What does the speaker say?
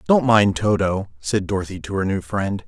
"Don't mind Toto," said Dorothy to her new friend.